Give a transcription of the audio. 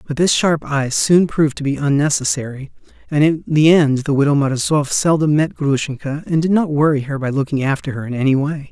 But this sharp eye soon proved to be unnecessary, and in the end the widow Morozov seldom met Grushenka and did not worry her by looking after her in any way.